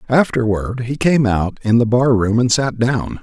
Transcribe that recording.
Afterward, he came out in the bar room and sat down.